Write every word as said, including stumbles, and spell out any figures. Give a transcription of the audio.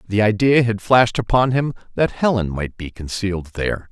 The idea had flashed upon him that Helen might be concealed there.